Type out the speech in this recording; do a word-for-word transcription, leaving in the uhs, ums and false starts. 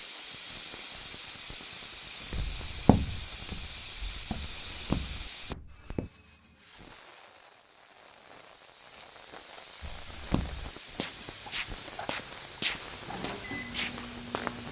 (no speech)